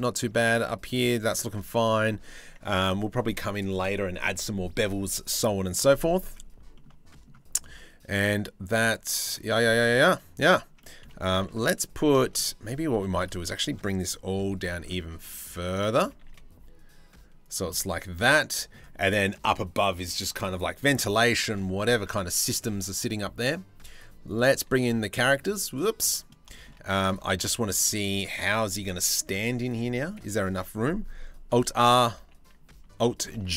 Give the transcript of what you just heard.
not too bad. Up here, that's looking fine. We'll probably come in later and add some more bevels, so on and so forth. And that's, yeah. Let's put, maybe what we might do is actually bring this all down even further. So it's like that. And then up above is just kind of like ventilation, whatever kind of systems are sitting up there. Let's bring in the characters. Whoops. I just want to see how is he going to stand in here now. Is there enough room? Alt R, Alt G.